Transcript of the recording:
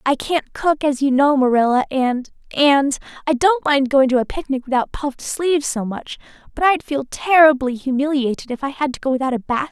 I can't cook, as you know, Marilla, and I don't mind going to a picnic without puffed sleeves so much, but I'd feel terribly humiliated if I had to go without a bath